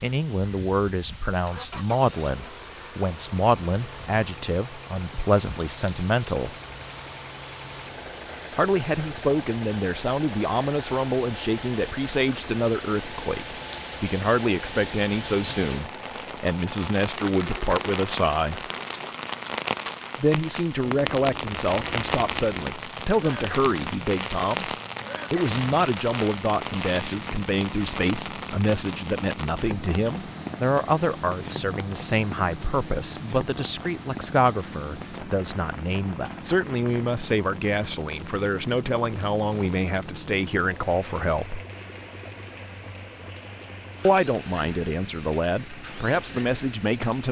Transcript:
In England, the word is pronounced maudlin, whence maudlin, adjective, unpleasantly sentimental. Hardly had he spoken than there sounded the ominous rumble and shaking that presaged another earthquake. "We can hardly expect any so soon," and Mrs. Nestor would depart with a sigh. Then he seemed to recollect himself, and stopped suddenly. "Tell them to hurry," he begged Tom. It was not a jumble of dots and dashes, conveying through space a message that meant nothing to him. There are other arts serving the same high purpose, but the discreet lexicographer does not name them. "Certainly we must save our gasoline, for there is no telling how long we may have to stay here and call for help." "Oh, I don't mind it," answered the lad. "Perhaps the message may come tonight."